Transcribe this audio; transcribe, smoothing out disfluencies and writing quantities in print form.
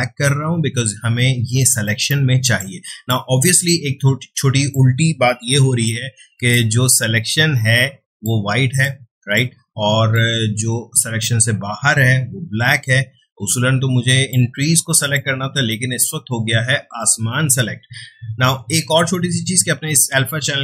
कर रहा हूं बिकॉज हमें ये सिलेक्शन में चाहिए ना। ऑब्वियसली एक छोटी उल्टी बात ये हो रही है कि जो सिलेक्शन है वो वाइट है, राइट, और जो सिलेक्शन से बाहर है वो ब्लैक है। उसूलन तो मुझे इन ट्रीज को सेलेक्ट करना था, लेकिन इस वक्त हो गया है आसमान सेलेक्ट। नाउ एक और छोटी सी चीज कि अपने इस अल्फा चैनल